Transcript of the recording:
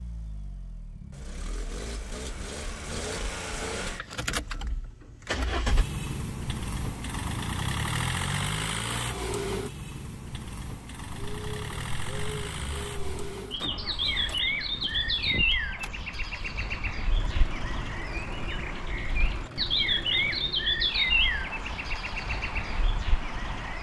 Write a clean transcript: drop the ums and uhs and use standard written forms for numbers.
(no speech)